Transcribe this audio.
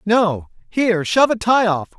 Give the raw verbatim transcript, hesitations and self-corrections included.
No, here, shove a tie off.